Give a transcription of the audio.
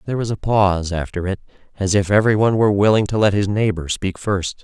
There was a pause after it, as if everyone were willing to let his neighbor speak first.